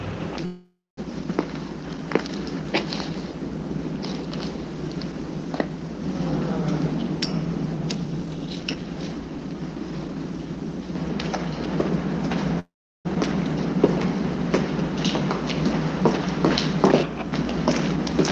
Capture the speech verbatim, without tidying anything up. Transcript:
(no speech)